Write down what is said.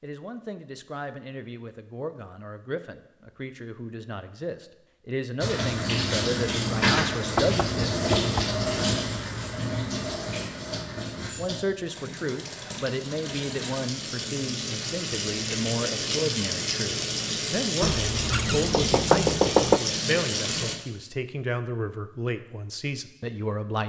It is one thing to describe an interview with a gorgon or a griffin, a creature who does not exist. It is another thing to discover that the rhinoceros does exist. One searches for truth, but it may be that one pursues instinctively the more extraordinary truth. Then one day, cold-looking ice skater was failing them as he was taking down the river late one season. That you are obliged